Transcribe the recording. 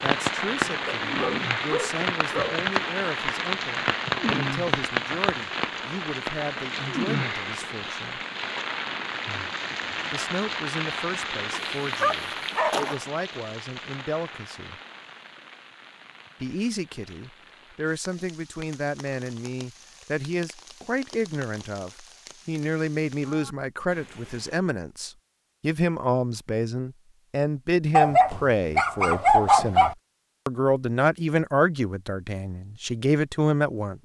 "That's true," said Kitty. "Your son was the only heir of his uncle, and until his majority, you would have had the enjoyment of his fortune." This note was in the first place forgery. It was likewise an indelicacy. "Be easy, Kitty. There is something between that man and me that he is quite ignorant of. He nearly made me lose my credit with his eminence. Give him alms, Bazin, and bid him pray for a poor sinner." The girl did not even argue with D'Artagnan. She gave it to him at once.